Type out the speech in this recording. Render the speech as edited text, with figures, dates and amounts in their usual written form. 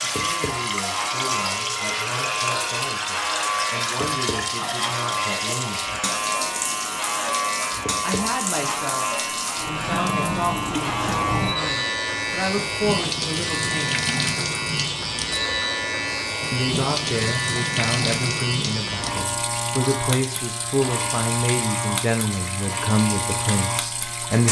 I had myself and found a soft peace, but I looked forward to the little change. We got there, we found everything in a bucket, for the place was full of fine ladies and gentlemen who had come with the prince.